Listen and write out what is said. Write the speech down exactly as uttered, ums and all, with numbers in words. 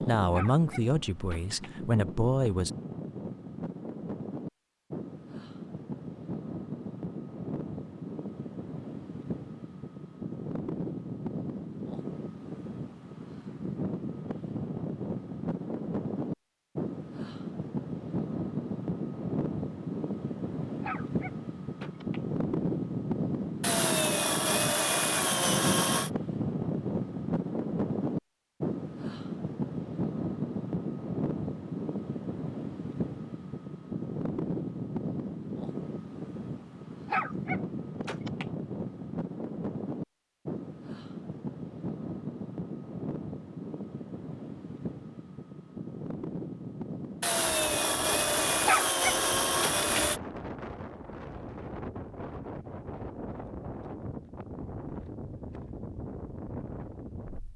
Now, among the Ojibways, when a boy was